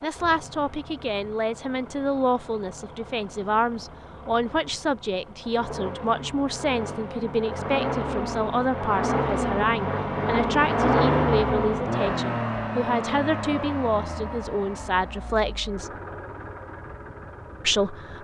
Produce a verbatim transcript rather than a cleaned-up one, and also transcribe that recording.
This last topic again led him into the lawfulness of defensive arms, on which subject he uttered much more sense than could have been expected from some other parts of his harangue, and attracted even Waverley's attention, who had hitherto been lost in his own sad reflections.